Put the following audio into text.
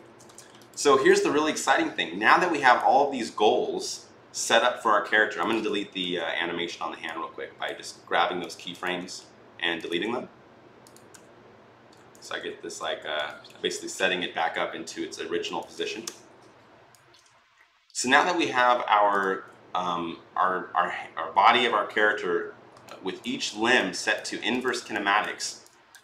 So here's the really exciting thing. Now that we have all of these goals set up for our character, I'm going to delete the animation on the hand real quick by just grabbing those keyframes and deleting them. So I get this like basically setting it back up into its original position. So now that we have our body of our character with each limb set to inverse kinematics,